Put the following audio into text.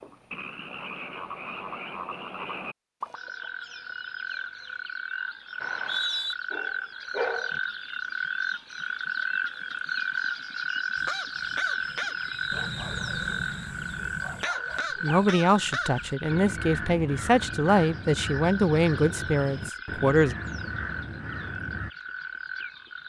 Nobody else should touch it, and this gave Peggotty such delight that she went away in good spirits. Quarters